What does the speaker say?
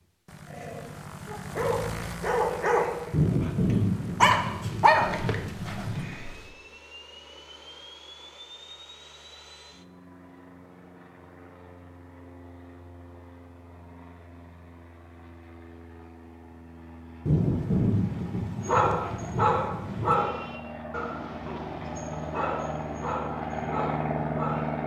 (no speech)